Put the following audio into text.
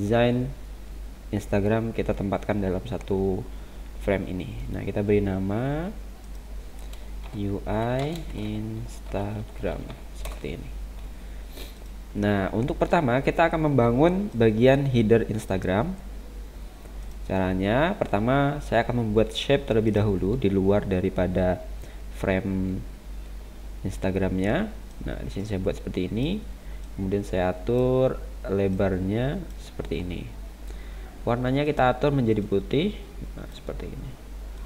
desain Instagram kita tempatkan dalam satu frame ini. Nah, kita beri nama UI Instagram seperti ini. Nah, untuk pertama kita akan membangun bagian header Instagram. Caranya, pertama saya akan membuat shape terlebih dahulu di luar daripada frame Instagramnya. Nah, di sini saya buat seperti ini. Kemudian saya atur lebarnya seperti ini. Warnanya kita atur menjadi putih. Nah, seperti ini.